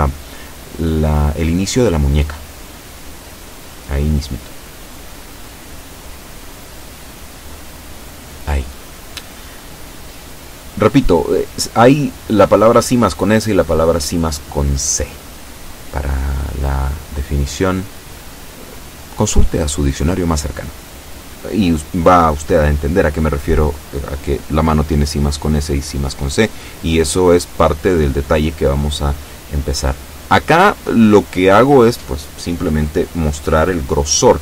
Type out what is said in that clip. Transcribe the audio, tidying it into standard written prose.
el inicio de la muñeca. Ahí mismito. Ahí. Repito, hay la palabra cimas con S y la palabra cimas con C. Para la definición, consulte a su diccionario más cercano. Y va usted a entender a qué me refiero, a que la mano tiene cimas con S y cimas con C. Y eso es parte del detalle que vamos a empezar. Acá lo que hago es pues simplemente mostrar el grosor